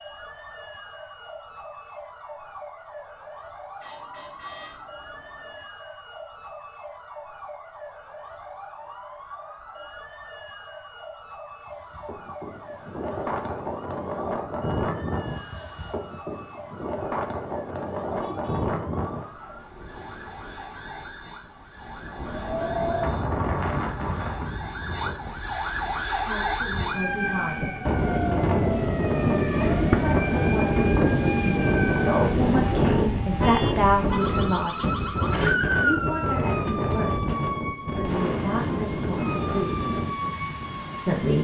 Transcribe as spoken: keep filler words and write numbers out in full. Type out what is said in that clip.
The old woman came and sat down with her lodgers. They wondered at his words, but they would not risk going to prove. Presently